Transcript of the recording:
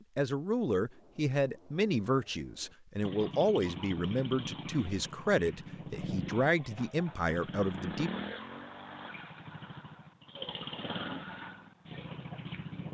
As a ruler, he had many virtues, and it will always be remembered to his credit that he dragged the empire out of the deep